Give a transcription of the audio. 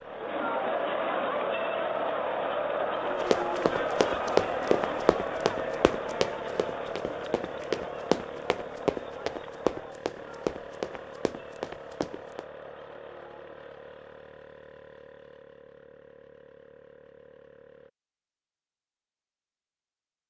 (no speech)